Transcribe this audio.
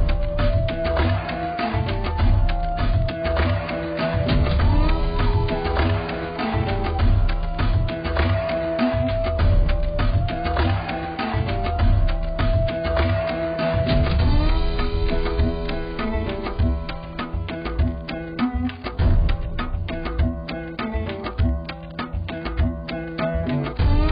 (no speech)